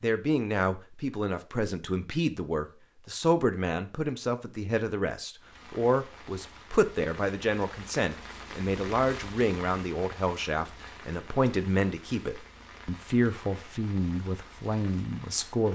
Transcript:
There being now people enough present to impede the work, the sobered man put himself at the head of the rest, or was put there by the general consent, and made a large ring round the old hell shaft, and appointed men to keep it. And fearful fiend with flame was scorched.